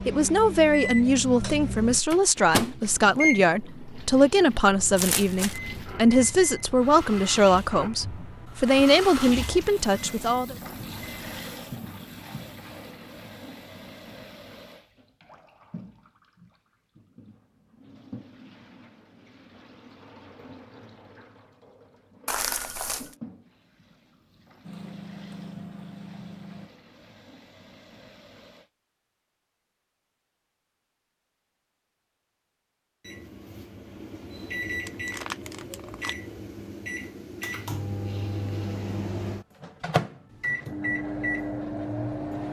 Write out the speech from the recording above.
It was no very unusual thing for Mr. Lestrade, of Scotland Yard, to look in upon us of an evening, and his visits were welcome to Sherlock Holmes, for they enabled him to keep in touch with all the...